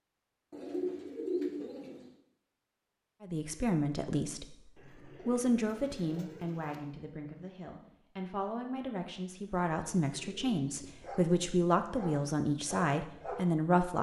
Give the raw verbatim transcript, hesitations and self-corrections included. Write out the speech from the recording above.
By the experiment, at least. Wilson drove the team and wagon to the brink of the hill, and following my directions, he brought out some extra chains, with which we locked the wheels on each side, and then rough-locked